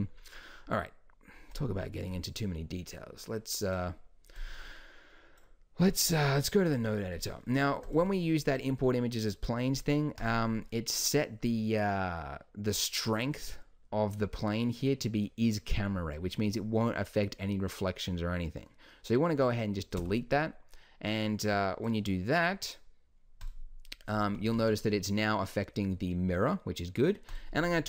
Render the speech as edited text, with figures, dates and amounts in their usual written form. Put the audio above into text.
All right. Talk about getting into too many details. Let's go to the node editor. Now, when we use that import images as planes thing, it set the strength of the plane here to be is camera ray, which means it won't affect any reflections or anything. So you want to go ahead and just delete that. And when you do that, you'll notice that it's now affecting the mirror, which is good. And I'm going to